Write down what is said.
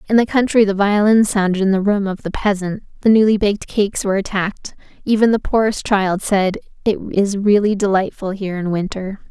In the country, the violin sounded in the room of the peasant. The newly baked cakes were attacked. Even the poorest child said, "It is really delightful here in winter."